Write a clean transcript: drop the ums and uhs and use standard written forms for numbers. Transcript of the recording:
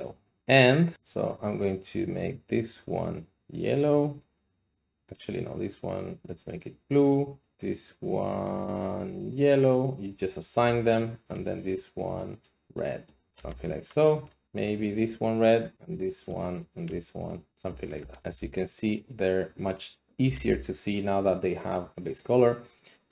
And so I'm going to make this one yellow. Actually, no, this one, let's make it blue. This one yellow, you just assign them, and then this one red, something like so. Maybe this one red, and this one, something like that. As you can see, they're much easier to see now that they have a base color.